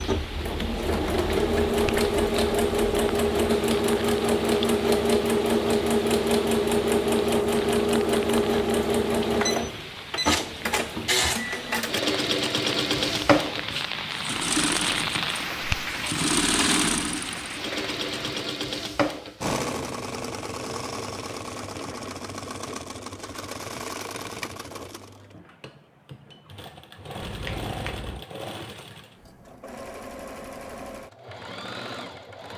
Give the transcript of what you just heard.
(no speech)